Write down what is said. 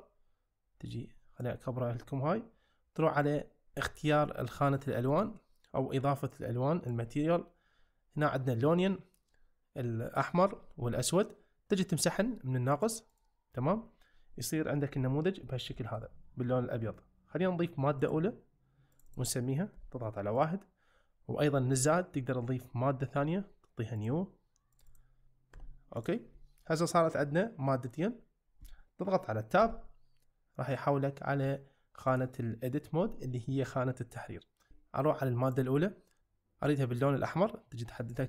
تجي خليني اكبرها لكم هاي، تروح على اختيار خانة الالوان او اضافة الالوان الماتيريال. هنا عندنا اللونين الاحمر والاسود، تجي تمسحن من الناقص. تمام، يصير عندك النموذج بهالشكل هذا باللون الابيض. خلينا نضيف مادة اولى ونسميها، تضغط على 1. وايضا نزاد تقدر تضيف مادة ثانية تعطيها نيو. اوكي، هسه صارت عندنا مادتين. تضغط على التاب، راح يحولك على خانة الإديت مود اللي هي خانة التحرير. اروح على المادة الاولى اريدها باللون الاحمر، تجي تحددها